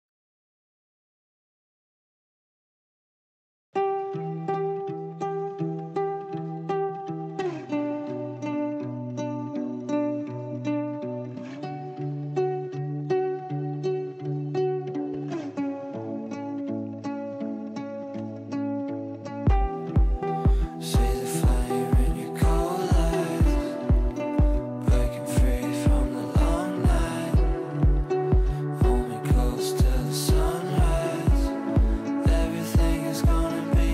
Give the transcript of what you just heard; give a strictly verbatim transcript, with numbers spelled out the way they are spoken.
(no speech)